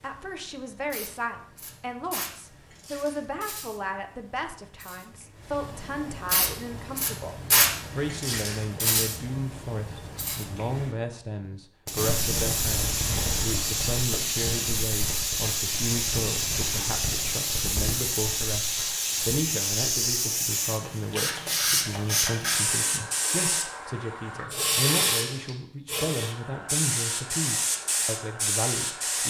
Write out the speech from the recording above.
At first she was very silent, and Lawrence, who was a bashful lad at the best of times, felt tongue-tied and uncomfortable. Very soon they named only a doomed forest with long bare stems bereft of their crowns, to which the sun luxuriantly rays on the humid soil which the hatchet shots had made before caressed. Benito had actively fitted his father in the work, which was on his 20th completion. Yes, said Yaquita, and in that way we shall reach Bella without danger or fatigue. Calculated the value,